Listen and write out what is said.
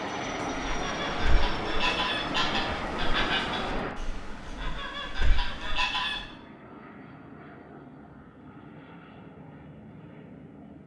(no speech)